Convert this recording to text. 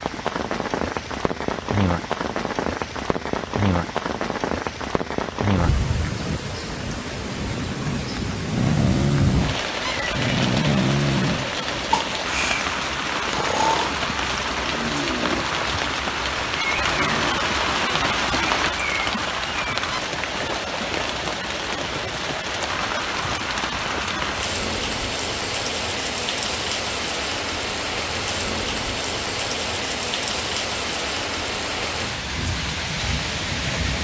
(no speech)